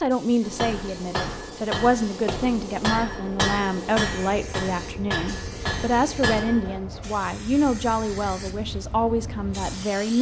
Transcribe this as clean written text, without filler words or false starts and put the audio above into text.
I don't mean to say, he admitted, that it wasn't a good thing to get Martha and the lamb out of the light for the afternoon. But as for Red Indians, why, you know jolly well the wishes always come that very